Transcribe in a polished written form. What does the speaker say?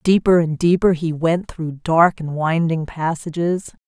Deeper and deeper he went through dark and winding passages.